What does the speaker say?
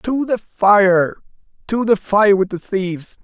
To the fire! To the fire with the thieves!